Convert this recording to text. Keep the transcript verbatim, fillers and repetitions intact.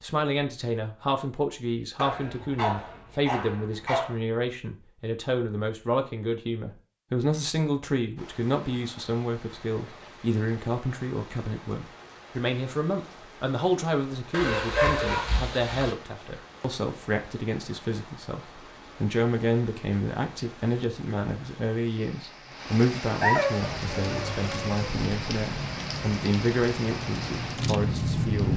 The smiling entertainer, half in Portuguese, half in Tucunian, favoured them with his customary oration, in a tone of the most rollicking good humour. There was not a single tree which could not be used for some work of skill, either in carpentry or cabinet work. Remain here for a month, and the whole tribe of the Tucunians would come to him to have their hair looked after. His self reacted against his physical self, and Joam again became the active, energetic man of his earlier years, and moved about once more as though he had spent his life in the open air, under the invigorating influences of forests, fields,